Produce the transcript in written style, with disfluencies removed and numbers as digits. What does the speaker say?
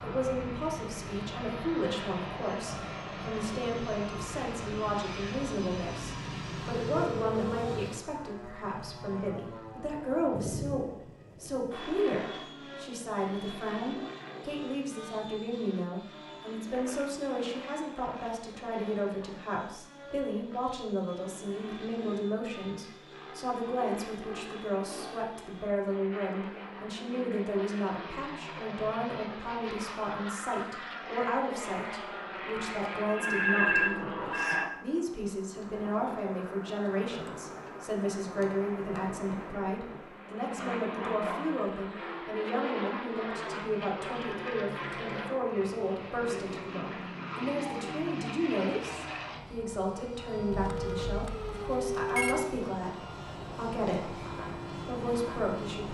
It was an impulsive speech, and a foolish one, of course, from the standpoint of sense and logic and reasonableness, but it was one that might be expected, perhaps, from Billy. That girl was so queer, she sighed with a frown. Kate leaves this afternoon, you know, and it's been so snowy she hasn't thought best to try to get over to the house. Billy, watching the little scene with mingled emotions, saw the glance with which the girl swept the bare little rim, and she knew that there was not a patch or darn or poverty spot in sight or out of sight which that glance did not encompass. These pieces have been in our family for generations, said Mrs. Gregory with an accent of pride. The next moment the door flew open, and a young woman who looked to be about 23 or 24 years old burst into the room. And there's the tree, did you notice? He exulted, turning back to the shelf. Of course, I must be glad. I'll get it. Her voice broke as she